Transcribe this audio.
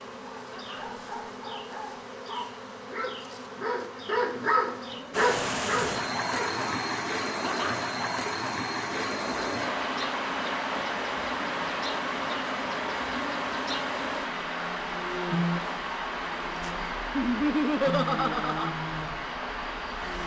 (no speech)